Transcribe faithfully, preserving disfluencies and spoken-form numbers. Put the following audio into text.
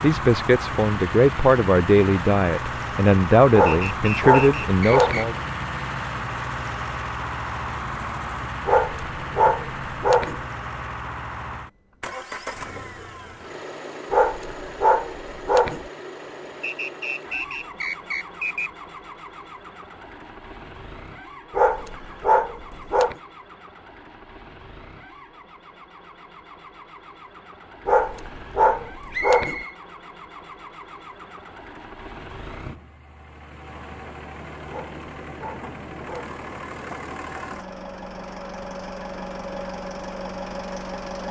These biscuits formed a great part of our daily diet, and undoubtedly contributed in no small